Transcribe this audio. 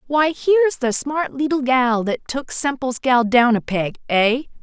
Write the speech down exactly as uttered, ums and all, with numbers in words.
Why, here's the smart little gal that took Semple's gal down a peg, eh?